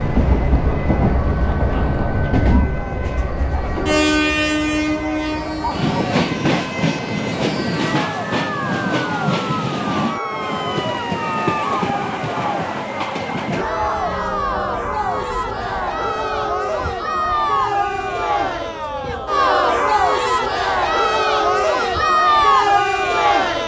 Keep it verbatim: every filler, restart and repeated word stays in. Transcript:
(no speech)